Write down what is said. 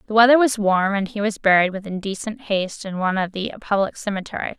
The weather was warm, and he was buried with indecent haste in one of the public cemetery.